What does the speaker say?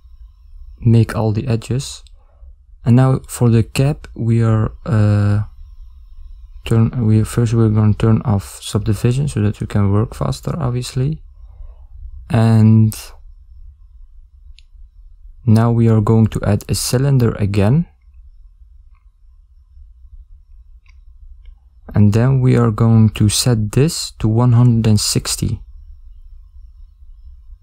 make all the edges. And now for the cap, we're going to turn off subdivision so that we can work faster, obviously. And now we are going to add a cylinder again. And then we are going to set this to 160.